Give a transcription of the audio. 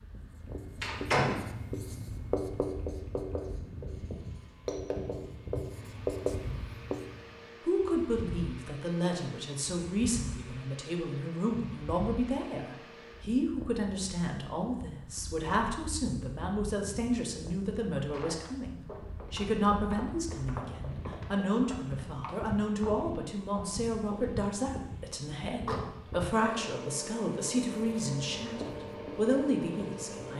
Who could believe that the letter which had so recently been on the table in her room would no longer be there? He who could understand all this would have to assume that Mademoiselle Stangerson knew that the murderer was coming. She could not prevent his coming again, unknown to her father, unknown to all but to Monsieur Robert Darzac. It's in the head, a fracture of the skull, the seat of reason shattered, with only these